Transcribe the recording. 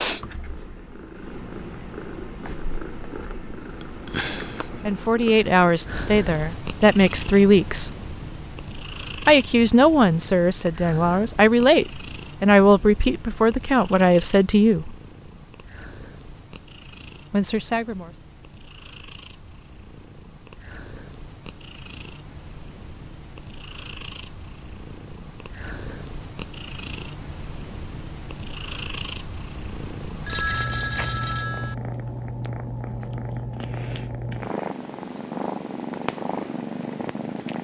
And 48 hours to stay there. That makes 3 weeks. I accuse no one, sir, said Danglars. I relate, and I will repeat before the count what I have said to you. When Sir Sagramor...